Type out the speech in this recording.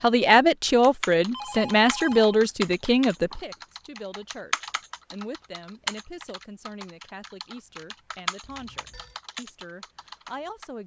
How the abbot Ceolfrid sent master builders to the king of the Picts to build a church, and with them an epistle concerning the Catholic Easter and the tonsure. Easter. I also